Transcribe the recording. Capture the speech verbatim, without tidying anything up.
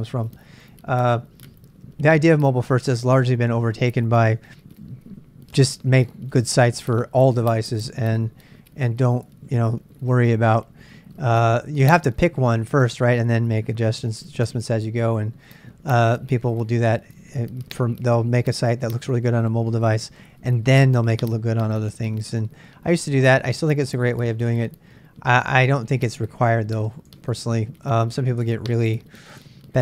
from. Uh, the idea of mobile first has largely been overtaken by just make good sites for all devices and and don't, you know, worry about, uh, you have to pick one first, right, and then make adjustments adjustments as you go. And uh, people will do that. For, they'll make a site that looks really good on a mobile device, and then they'll make it look good on other things. And I used to do that. I still think it's a great way of doing it. I, I don't think it's required, though, personally. Um, some people get really